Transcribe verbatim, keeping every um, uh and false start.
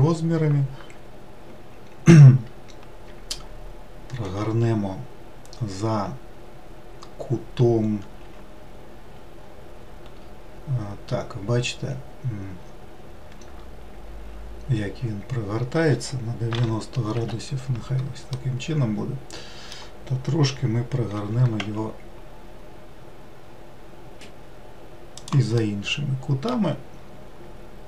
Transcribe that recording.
розмірами. Прогорнемо за кутом. Так, бачите, як він пригортається на дев'яносто градусів, нехай ось таким чином буде. Та трошки ми пригорнемо його і за іншими кутами.